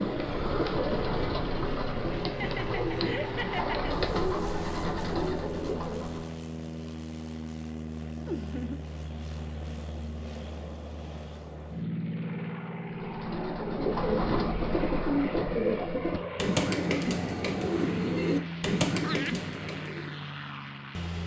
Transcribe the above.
(no speech)